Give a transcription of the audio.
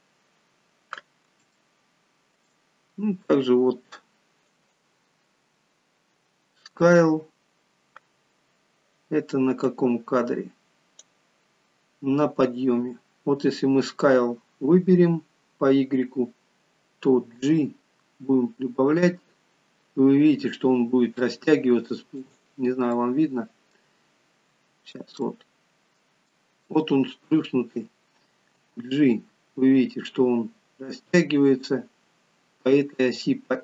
Ну, также вот Scale. Это на каком кадре? На подъеме. Вот если мы Scale выберем по Y, то G будем прибавлять. Вы видите, что он будет растягиваться. Не знаю, вам видно. Сейчас вот. Вот он сплюснутый. G. Вы видите, что он растягивается по этой оси, по